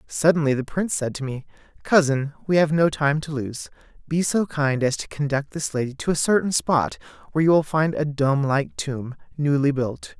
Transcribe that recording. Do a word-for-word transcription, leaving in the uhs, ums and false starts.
Suddenly the prince said to me, "Cousin, we have no time to lose. Be so kind as to conduct this lady to a certain spot where you will find a dome-like tomb, newly built.